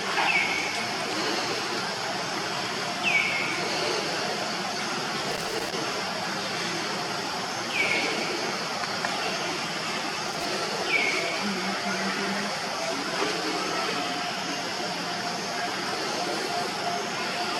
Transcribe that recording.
(no speech)